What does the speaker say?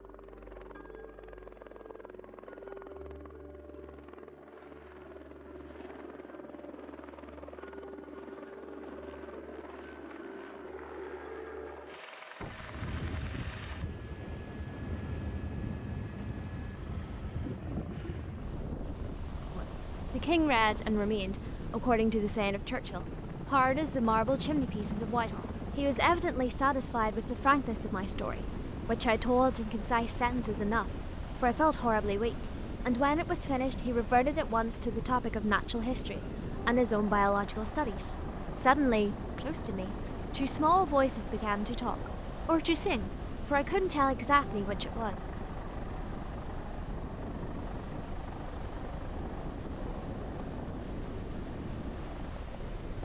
The king read and remained, according to the saying of Churchill, hard as the marble chimney-pieces of Whitehall. He was evidently satisfied with the frankness of my story, which I told in concise sentences enough, for I felt horribly weak, and when it was finished he reverted at once to the topic of natural history and his own biological studies. Suddenly, close to me, 2 small voices began to talk, or to sing, for I couldn't tell exactly which it was.